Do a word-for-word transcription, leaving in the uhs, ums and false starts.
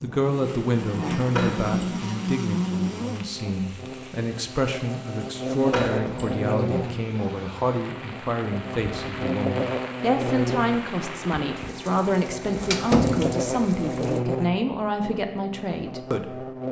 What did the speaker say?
The girl at the window turned her back indignantly on the scene. An expression of extraordinary cordiality came over the haughty, inquiring face of the woman. "Yes, and time costs money. It's rather an expensive article to some people, Wicked Name, or I forget my trade." "Good.